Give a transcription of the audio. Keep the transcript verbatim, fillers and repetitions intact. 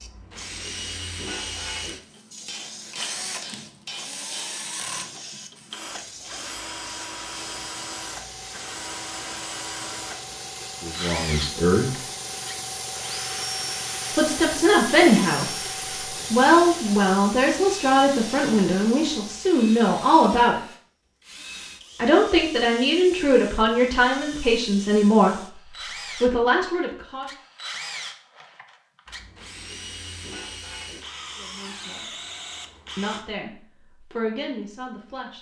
As long as third. Footsteps enough, anyhow. Well, well, there's Lestrade at the front window, and we shall soon know all about it. I don't think that I need intrude upon your time and patience any more. With the last word of caution... Not there, for again we saw the flash.